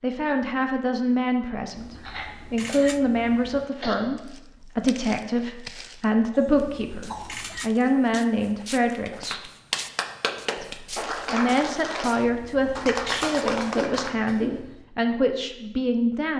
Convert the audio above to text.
They found half a dozen men present, including the members of the firm, a detective, and the bookkeeper, a young man named Fredericks. The men set fire to a thick shaving that was handy, and which, being damp,